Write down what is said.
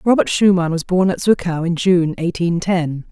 Robert Schumann was born at Zwickau in June 1810.